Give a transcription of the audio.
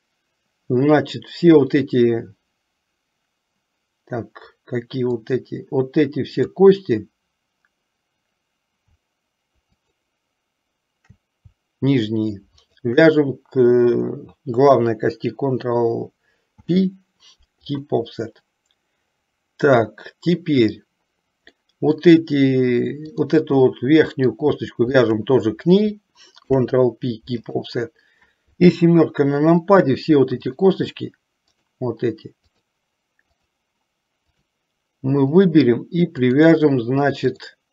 Значит, все вот эти, так, какие вот эти все кости, нижние, вяжем к главной кости Ctrl-P, Keep Offset. Так, теперь вот эту вот верхнюю косточку вяжем тоже к ней, Ctrl-P, Keep Offset. И семеркой на нампаде все вот эти косточки, вот эти, мы выберем и привяжем, значит,